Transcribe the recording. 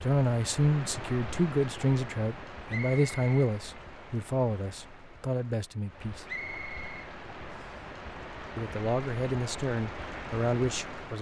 John and I soon secured 2 good strings of trout, and by this time Willis, who had followed us, thought it best to make peace. With the loggerhead in the stern, around which was